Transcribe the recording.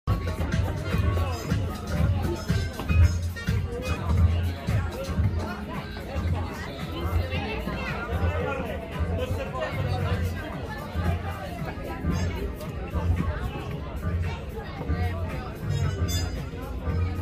(no speech)